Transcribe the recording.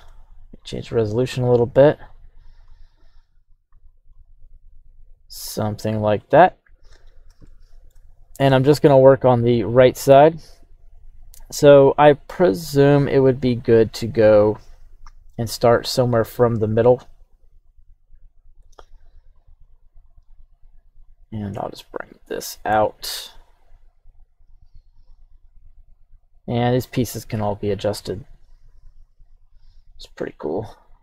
Change the resolution a little bit. Something like that. And I'm just going to work on the right side. So I presume it would be good to go and start somewhere from the middle. And I'll just bring this out. And these pieces can all be adjusted. It's pretty cool.